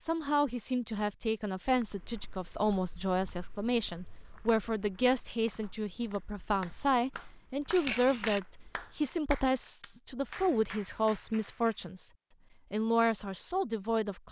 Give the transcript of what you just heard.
Somehow he seemed to have taken offense at Chichikov's almost joyous exclamation, wherefore the guest hastened to heave a profound sigh and to observe that he sympathized to the full with his host's misfortunes. And lawyers are so devoid of